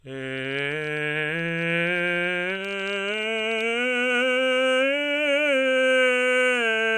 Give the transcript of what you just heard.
(no speech)